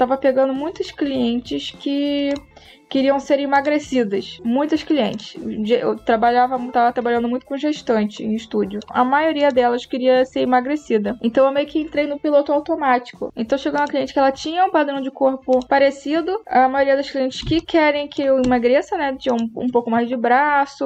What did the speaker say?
estava pegando muitos clientes que queriam ser emagrecidas. Muitas clientes. Eu tava trabalhando muito com gestante em estúdio. A maioria delas queria ser emagrecida. Então eu meio que entrei no piloto automático. Então chegou uma cliente que ela tinha um padrão de corpo parecido. A maioria das clientes que querem que eu emagreça, né? Tinha um pouco mais de braço,